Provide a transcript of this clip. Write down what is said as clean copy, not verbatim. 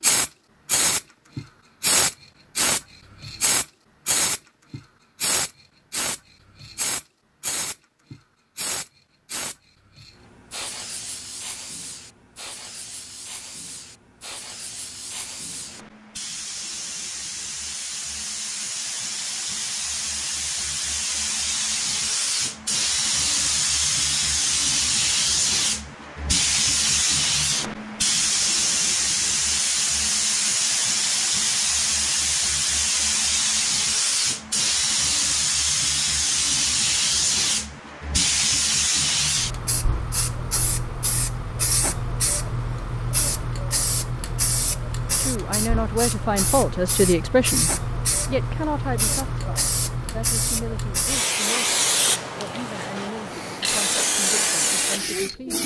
I know not where to find fault as to the expression, yet cannot I be satisfied that his humility is humility, or even an humility once that conviction is sensibly pleasing.